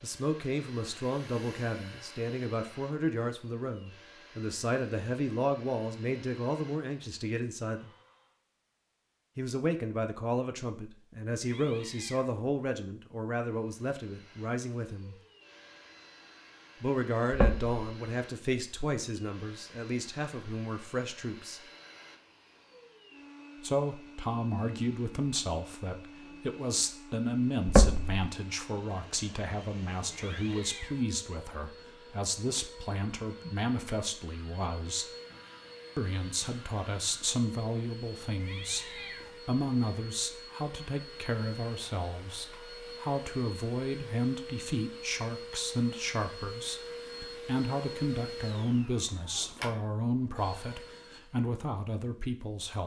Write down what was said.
The smoke came from a strong double cabin, standing about 400 yards from the road, and the sight of the heavy log walls made Dick all the more anxious to get inside them. He was awakened by the call of a trumpet, and as he rose, he saw the whole regiment, or rather what was left of it, rising with him. Beauregard, at dawn, would have to face twice his numbers, at least half of whom were fresh troops. So Tom argued with himself that it was an immense advantage for Roxy to have a master who was pleased with her, as this planter manifestly was. Experience had taught us some valuable things, among others, how to take care of ourselves, how to avoid and defeat sharks and sharpers, and how to conduct our own business for our own profit and without other people's help.